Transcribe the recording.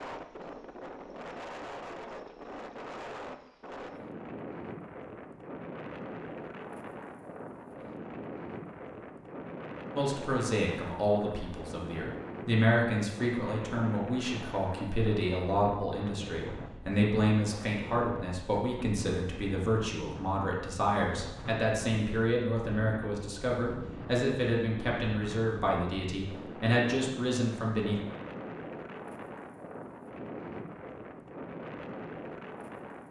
Most prosaic of all the peoples of the earth, the Americans frequently term what we should call cupidity a laudable industry, and they blame as faint-heartedness what we consider to be the virtue of moderate desires. At that same period, North America was discovered, as if it had been kept in reserve by the deity, and had just risen from beneath.